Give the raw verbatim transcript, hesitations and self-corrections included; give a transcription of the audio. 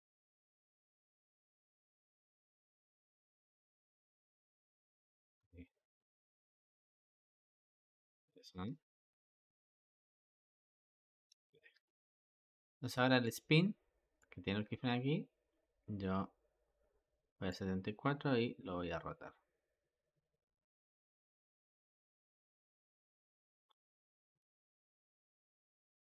Oke, interessant. Entonces ahora el spin que tiene el keyframe aquí, yo voy a setenta y cuatro y lo voy a rotar.